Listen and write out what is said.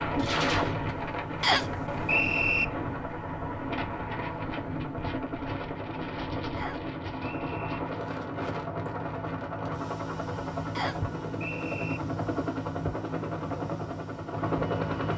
(no speech)